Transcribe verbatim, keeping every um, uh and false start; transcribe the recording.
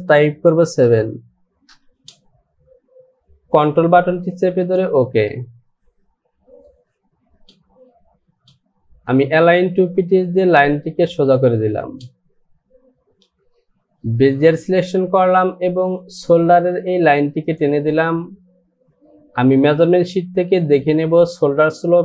Type করব seven, control বাটনটি চেপে ধরে ওকে। আমি অ্যালাইন টু পিটিএস দিয়ে লাইনটিকে সোজা করে দিলাম, বেজিয়ার সিলেকশন করলাম এবং শোল্ডারের এই লাইনটিকে টেনে দিলাম। আমি মেজারমেন্ট শিট থেকে দেখে নেব শোল্ডার স্লোপ